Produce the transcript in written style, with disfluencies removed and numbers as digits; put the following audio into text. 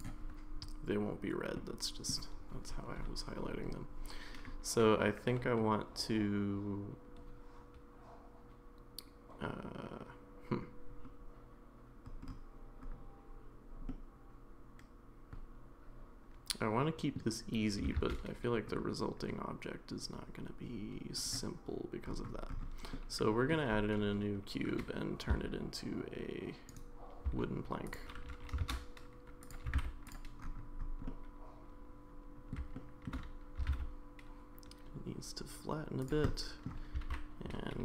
they won't be red. That's how I was highlighting them. So I think I want to I want to keep this easy, but I feel like the resulting object is not going to be simple because of that. So we're going to add in a new cube and turn it into a wooden plank. It needs to flatten a bit, and